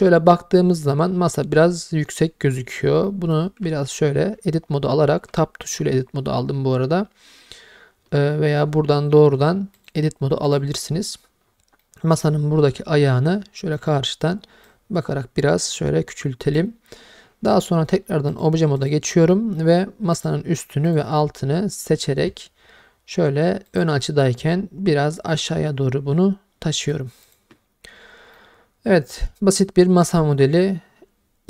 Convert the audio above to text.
Şöyle baktığımız zaman masa biraz yüksek gözüküyor. Bunu biraz şöyle edit modu alarak, tab tuşuyla edit modu aldım bu arada. Veya buradan doğrudan edit modu alabilirsiniz. Masanın buradaki ayağını şöyle karşıdan bakarak biraz şöyle küçültelim. Daha sonra tekrardan obje moda geçiyorum ve masanın üstünü ve altını seçerek şöyle ön açıdayken biraz aşağıya doğru bunu taşıyorum. Evet, basit bir masa modeli